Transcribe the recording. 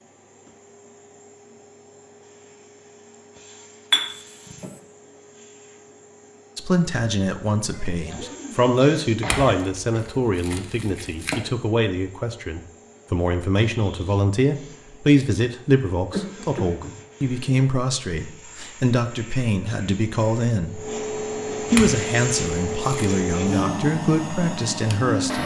Plantagenet once a page. From those who declined the senatorial dignity, he took away the equestrian. For more information or to volunteer, please visit LibriVox.org. He became prostrate, and Dr. Payne had to be called in. He was a handsome and popular young doctor who had practiced in Hurst